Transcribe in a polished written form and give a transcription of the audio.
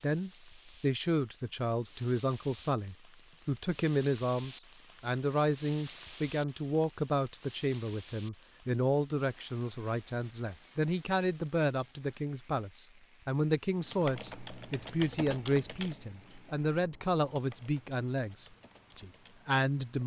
Then they showed the child to his uncle Salih, who took him in his arms and, arising, began to walk about the chamber with him in all directions, right and left. Then he carried the bird up to the King's palace, and when the King saw it, its beauty and grace pleased him, and the red colour of its beak and legs, and